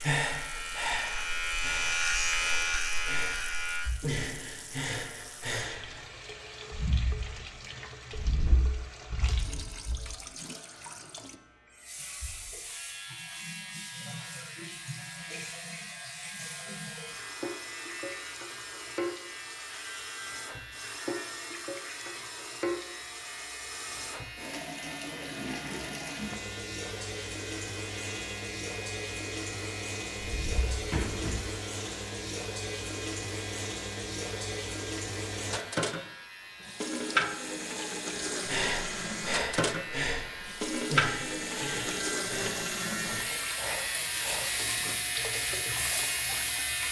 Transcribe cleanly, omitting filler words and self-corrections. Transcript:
(no speech)